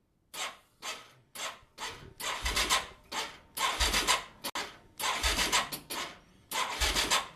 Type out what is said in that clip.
(no speech)